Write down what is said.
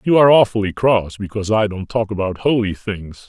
You are awfully cross because I don't talk about holy things.